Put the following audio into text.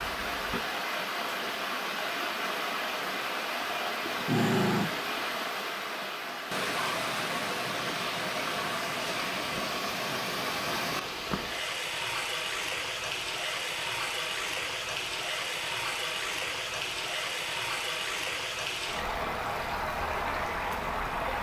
(no speech)